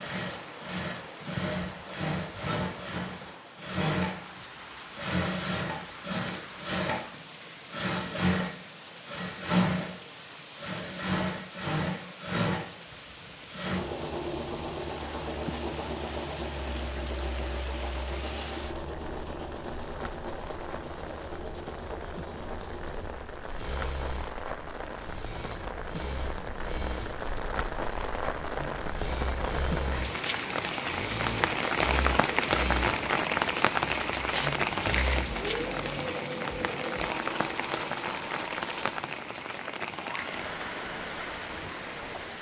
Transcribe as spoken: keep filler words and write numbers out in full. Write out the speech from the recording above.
(no speech)